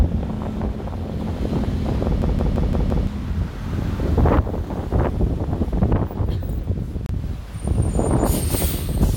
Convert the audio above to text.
(no speech)